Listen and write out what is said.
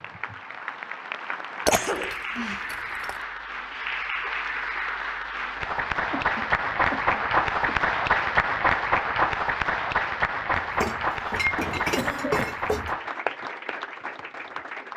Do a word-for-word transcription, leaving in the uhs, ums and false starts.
(no speech)